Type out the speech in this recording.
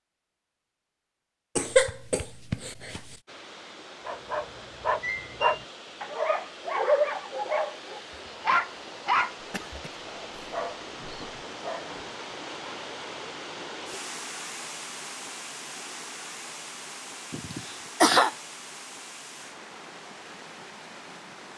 (no speech)